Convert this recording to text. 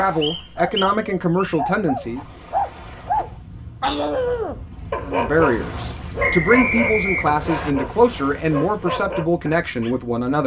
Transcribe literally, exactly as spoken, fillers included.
travel, economic and commercial tendencies, barriers, to bring peoples and classes into closer and more perceptible connection with one another.